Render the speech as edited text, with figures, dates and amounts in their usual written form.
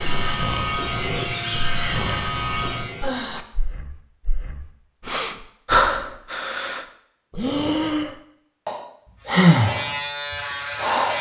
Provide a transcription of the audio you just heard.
(no speech)